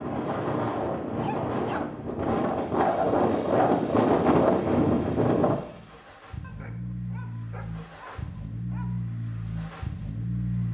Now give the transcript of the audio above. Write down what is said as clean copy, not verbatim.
(no speech)